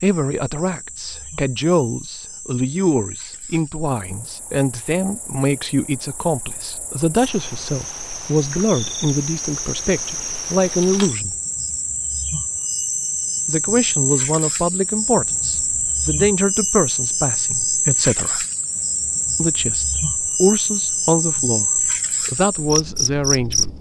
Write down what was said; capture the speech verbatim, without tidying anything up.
Ivory attracts, cajoles, lures, entwines, and then makes you its accomplice. The Duchess herself was blurred in the distant perspective, like an illusion. The question was one of public importance, the danger to persons passing, et cetera. The chest, Ursus on the floor. That was the arrangement.